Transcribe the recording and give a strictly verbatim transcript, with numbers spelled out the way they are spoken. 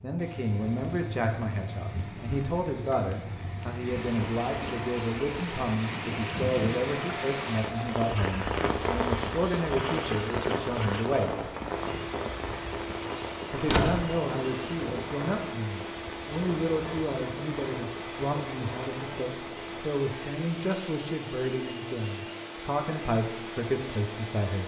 Then the king remembered Jack my Hedgehog, and he told his daughter how he had been obliged to give a written promise to bestow whatever he first met when he got home on an extraordinary creature which had shown him the way. I did not know how the tree had grown up to me. Only little Two Eyes knew that it had sprung and had in the foot, for it was standing just where she had buried it in the ground. Its cock and pipes took his place beside her.